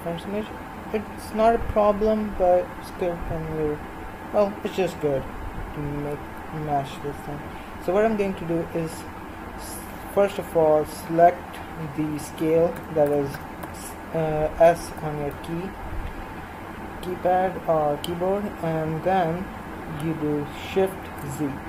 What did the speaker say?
It's not a problem, but it's good when it's just good to match this thing. So what I'm going to do is, first of all, select the scale, that is S on your keypad or keyboard, and then you do Shift Z.